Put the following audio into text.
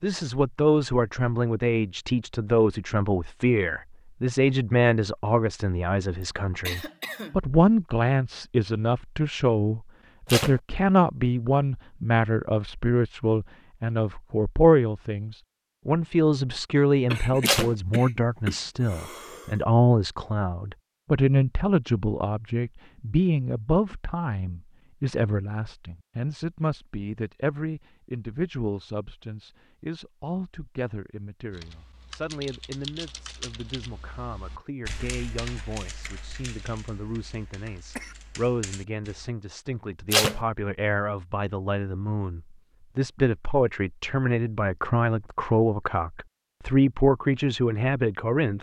This is what those who are trembling with age teach to those who tremble with fear. This aged man is august in the eyes of his country. But one glance is enough to show that there cannot be one matter of spiritual and of corporeal things. One feels obscurely impelled towards more darkness still, and all is cloud. But an intelligible object, being above time, is everlasting. Hence it must be that every individual substance is altogether immaterial. Suddenly, in the midst of the dismal calm, a clear, gay young voice, which seemed to come from the Rue Saint-Denis, rose and began to sing distinctly to the old popular air of By the Light of the Moon. This bit of poetry terminated by a cry like the crow of a cock. 3 poor creatures who inhabited Corinth